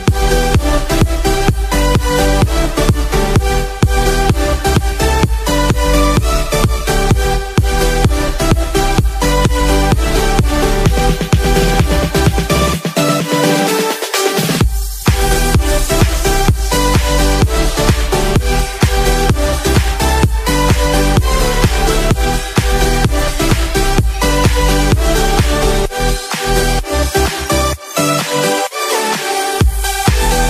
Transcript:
(no speech)